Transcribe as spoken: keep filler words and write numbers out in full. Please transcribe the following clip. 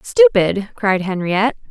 "Stupid!" cried Henriette.